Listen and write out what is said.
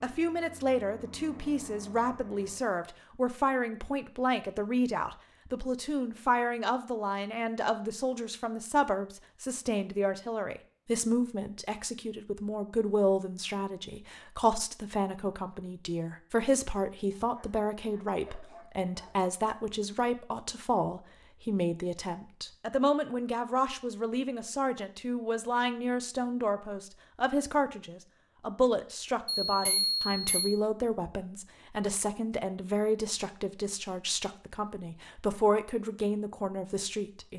A few minutes later, the two pieces, rapidly served, were firing point-blank at the redoubt. The platoon firing of the line and of the soldiers from the suburbs sustained the artillery. This movement, executed with more goodwill than strategy, cost the Fannicot Company dear. For his part, he thought the barricade ripe, and as that which is ripe ought to fall, he made the attempt. At the moment when Gavroche was relieving a sergeant who was lying near a stone doorpost of his cartridges, a bullet struck the body. Time to reload their weapons, and a second and very destructive discharge struck the company before it could regain the corner of the street.